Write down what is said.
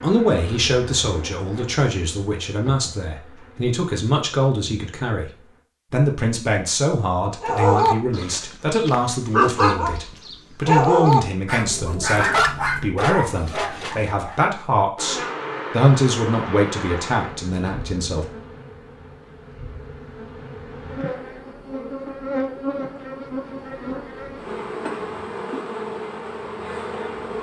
On the way he showed the soldier all the treasures the witch had amassed there, and he took as much gold as he could carry. Then the prince begged so hard that they might be released that at last the dwarf yielded. But he warned him against them and said, "Beware of them, they have bad hearts." The hunters would not wait to be attacked and then act in self.